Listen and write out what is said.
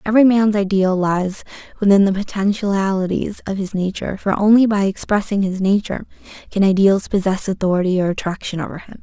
Every man's ideal lies within the potentialities of his nature, for only by expressing his nature can ideals possess authority or attraction over him.